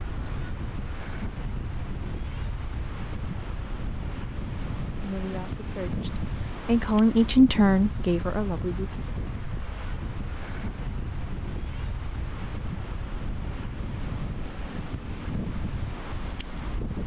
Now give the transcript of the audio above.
Millie also perched, and calling each in turn, gave her a lovely bouquet.